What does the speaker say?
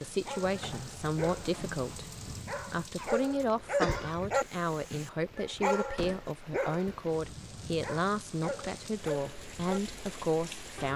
the situation somewhat difficult. After putting it off from hour to hour in hope that she would appear of her own accord, he at last knocked at her door and, of course, found